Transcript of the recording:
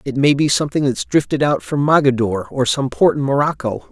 It may be something that's drifted out from Mogador or some port in Morocco.